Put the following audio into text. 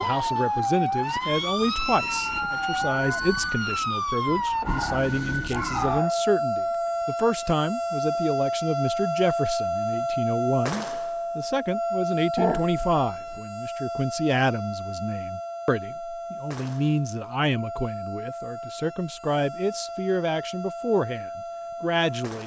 The House of Representatives has only twice exercised its conditional privilege, deciding in cases of uncertainty. The first time was at the election of Mr. Jefferson in 1801. The second was in 1825, when Mr. Quincy Adams was named. The only means that I am acquainted with are to circumscribe its sphere of action beforehand, gradually